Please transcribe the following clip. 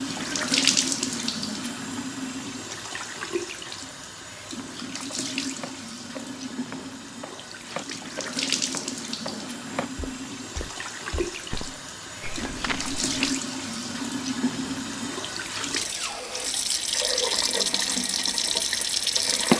(no speech)